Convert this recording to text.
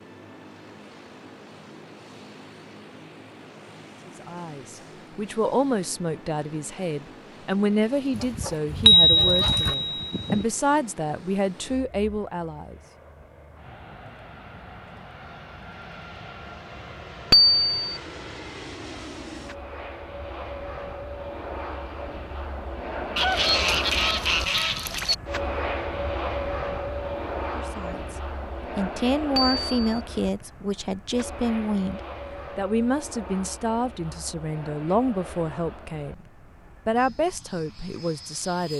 His eyes, which were almost smoked out of his head, and whenever he did so, he had a word for me. And besides that, we had 2 able allies. And 10 more female kids which had just been weaned. That we must have been starved into surrender long before help came. But our best hope, it was decided,